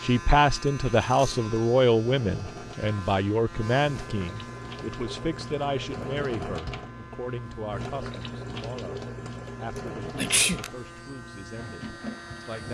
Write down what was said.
She passed into the house of the royal women, and by your command, king, it was fixed that I should marry her, according to our customs, tomorrow, after the feast of the first fruits is ended. It's like that.